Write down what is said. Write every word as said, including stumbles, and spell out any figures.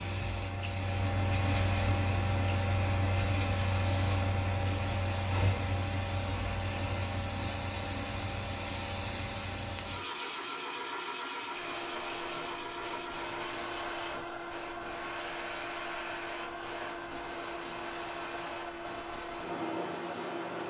(no speech)